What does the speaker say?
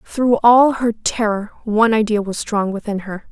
Through all her terror, one idea was strong within her.